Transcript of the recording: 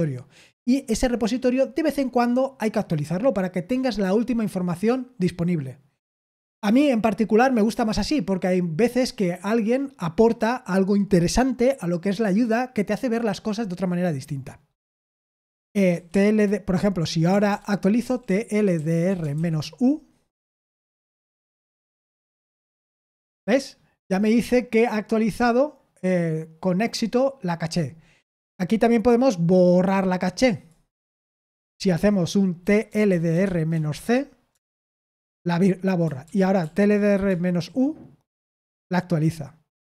Y ese repositorio de vez en cuando hay que actualizarlo para que tengas la última información disponible. A mí en particular me gusta más así porque hay veces que alguien aporta algo interesante a lo que es la ayuda que te hace ver las cosas de otra manera distinta. Por ejemplo, si ahora actualizo TLDR-U, ¿ves? Ya me dice que ha actualizado con éxito la caché. Aquí también podemos borrar la caché. Si hacemos un TLDR-C, la borra. Y ahora TLDR-U la actualiza.